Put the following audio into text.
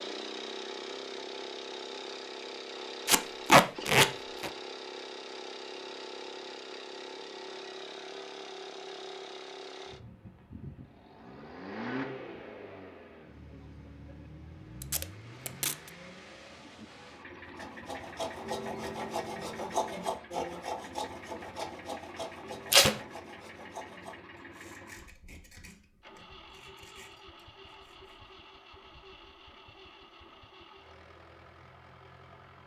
(no speech)